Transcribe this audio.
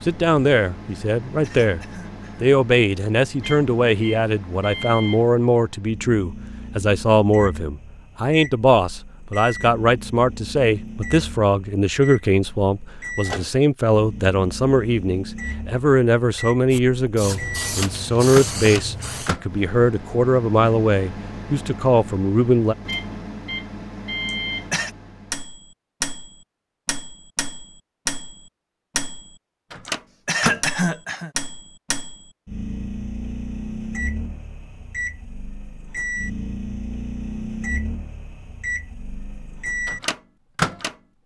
"Sit down there," he said, "right there." They obeyed, and as he turned away, he added what I found more and more to be true as I saw more of him. "I ain't the boss, but I's got right smart to say." But this frog in the sugarcane swamp was the same fellow that on summer evenings, ever and ever so many years ago, in sonorous bass that could be heard 1/4 of a mile away, used to call from Reuben